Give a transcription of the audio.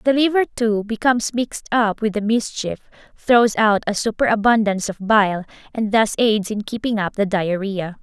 The liver too becomes mixed up with the mischief, throws out a superabundance of bile, and thus aids in keeping up the diarrhea.